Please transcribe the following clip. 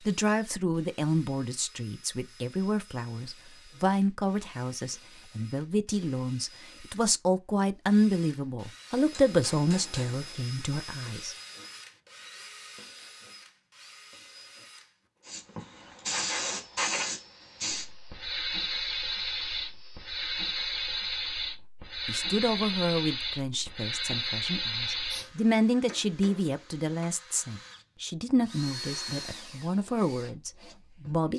The drive through the elm-bordered streets with everywhere flowers, vine-covered houses, and velvety lawns, it was all quite unbelievable. A look that was almost terror came to her eyes. He stood over her with clenched fists and flashing eyes, demanding that she divvy up to the last cent. She did not notice that at one of her words, Bobby